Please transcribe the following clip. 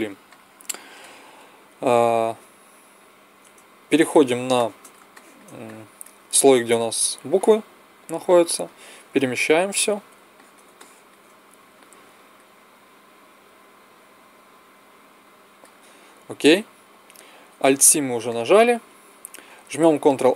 Переходим на слой, где у нас буквы находятся. Перемещаем все. Окей. Alt-C мы уже нажали. Жмем Ctrl